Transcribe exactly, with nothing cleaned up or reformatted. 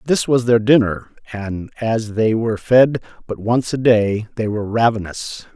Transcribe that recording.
This was their dinner, and as they were fed but once a day, they were ravenous.